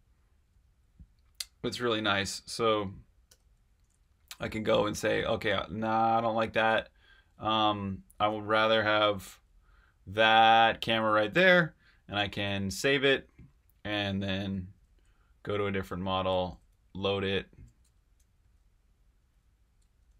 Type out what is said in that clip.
it's really nice. So I can go and say, okay, nah, I don't like that. I would rather have that camera right there, and I can save it and then go to a different model, load it,